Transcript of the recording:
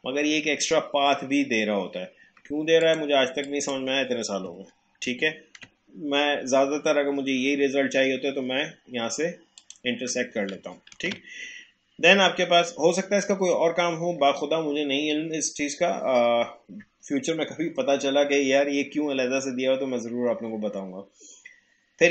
मगर ये एक एक्स्ट्रा पाथ भी दे रहा होता है। क्यों दे रहा है मुझे आज तक नहीं समझ में आया इतने सालों में। ठीक है, मैं ज़्यादातर अगर मुझे यही रिज़ल्ट चाहिए होते तो मैं यहाँ से इंटरसेक्ट कर लेता हूँ। ठीक, देन आपके पास हो सकता है इसका कोई और काम हो, बाखुदा मुझे नहीं इल्म इस चीज़ का। फ्यूचर में कभी पता चला कि यार ये क्यों अलहदा से दिया हो तो मैं ज़रूर आप लोगों को बताऊँगा।